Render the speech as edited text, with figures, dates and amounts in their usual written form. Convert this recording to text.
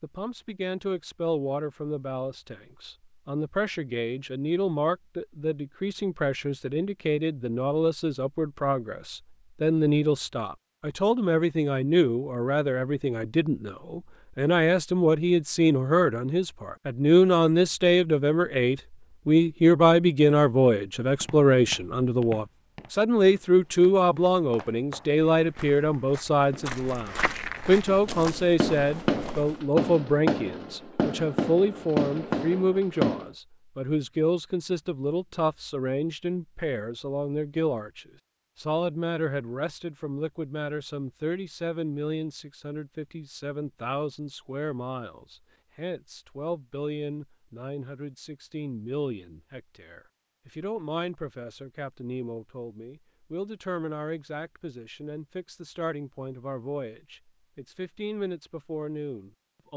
The pumps began to expel water from the ballast tanks. On the pressure gauge, a needle marked the decreasing pressures that indicated the Nautilus's upward progress. Then the needle stopped. I told him everything I knew, or rather everything I didn't know, and I asked him what he had seen or heard on his part. At noon on this day of November 8, we hereby begin our voyage of exploration under the water. Suddenly, through 2 oblong openings, daylight appeared on both sides of the lounge. Quinto, Conseil said, the lophobranchians, which have fully formed, free-moving jaws, but whose gills consist of little tufts arranged in pairs along their gill arches. Solid matter had wrested from liquid matter some 37,657,000 square miles, hence 12,916,000,000 hectares. If you don't mind, Professor, Captain Nemo told me, we'll determine our exact position and fix the starting point of our voyage. It's 15 minutes before noon.